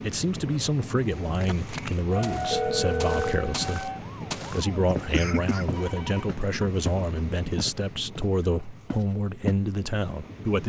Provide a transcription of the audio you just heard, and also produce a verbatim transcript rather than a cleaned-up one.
It seems to be some frigate lying in the roads, said Bob carelessly, as he brought a hand round with a gentle pressure of his arm and bent his steps toward the homeward end of the town.